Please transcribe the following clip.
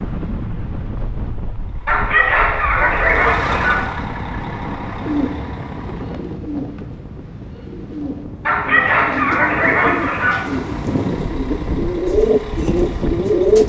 (no speech)